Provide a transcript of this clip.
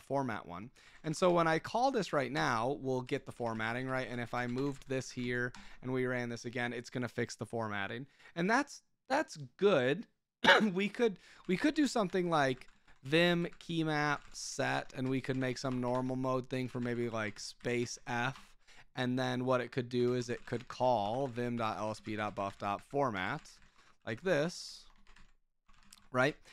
format one. And so when I call this right now, we'll get the formatting right. And if I moved this here and we ran this again, it's going to fix the formatting. And that's good. we could do something like Vim key map set, and we could make some normal mode thing for maybe like space F. And then what it could do is it could call vim.lsp.buff.format like this, right?